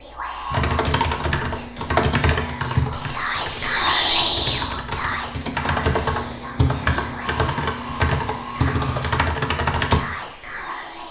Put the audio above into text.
(no speech)